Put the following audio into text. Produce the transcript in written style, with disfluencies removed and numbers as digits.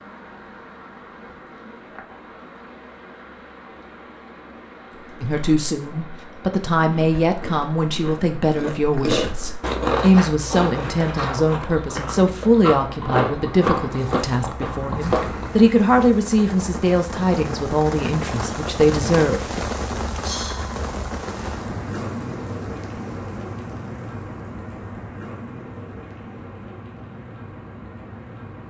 her too soon, but the time may yet come when she will think better of your wishes." Ames was so intent on his own purpose, and so fully occupied with the difficulty of the task before him, that he could hardly receive Mrs. Dale's tidings with all the interest which they deserved.